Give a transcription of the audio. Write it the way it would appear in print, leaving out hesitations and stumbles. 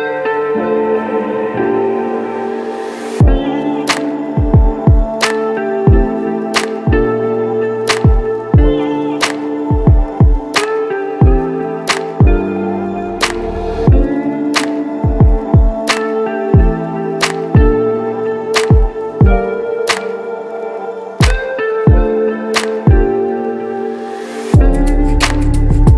(no speech)